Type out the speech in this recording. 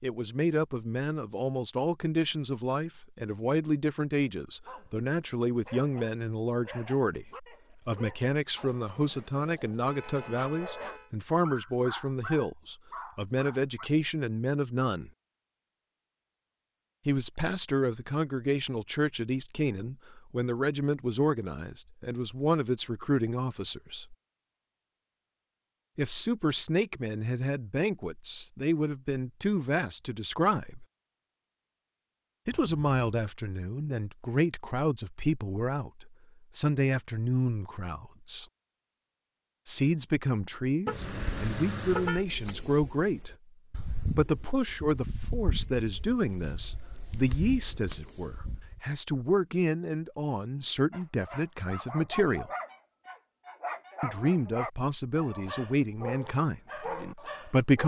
It was made up of men of almost all conditions of life and of widely different ages, though naturally with young men in a large majority, of mechanics from the Housatonic and Naugatuck valleys, and farmers' boys from the hills, of men of education and men of none. He was pastor of the Congregational Church at East Canaan when the regiment was organized and was one of its recruiting officers. If Super Snake Men had had banquets, they would have been too vast to describe. It was a mild afternoon, and great crowds of people were out. Sunday afternoon crowds. Seeds become trees, and weak little nations grow great. But the push or the force that is doing this, the yeast as it were, has to work in and on certain definite kinds of material. Dreamed of possibilities awaiting mankind. But because